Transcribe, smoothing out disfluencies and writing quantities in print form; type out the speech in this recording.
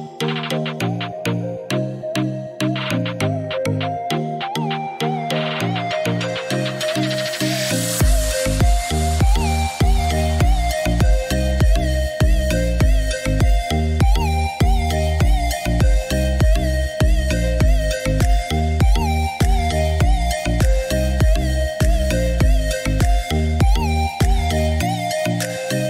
(no speech)